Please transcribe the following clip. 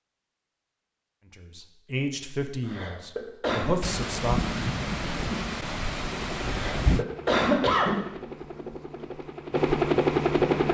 Winters, aged 50 years, the hoofs of stock.